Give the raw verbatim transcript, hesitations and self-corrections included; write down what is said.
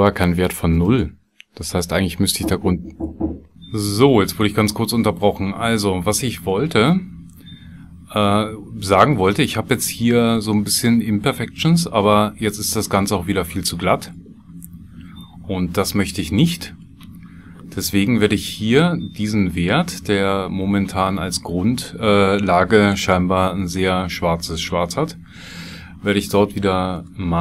war kein Wert von null. Das heißt, eigentlich müsste ich da Grund... So, jetzt wurde ich ganz kurz unterbrochen. Also, was ich wollte, äh, sagen wollte, ich habe jetzt hier so ein bisschen Imperfections, aber jetzt ist das Ganze auch wieder viel zu glatt. Und das möchte ich nicht. Deswegen werde ich hier diesen Wert, der momentan als Grundlage äh, scheinbar ein sehr schwarzes Schwarz hat, werde ich dort wieder malen.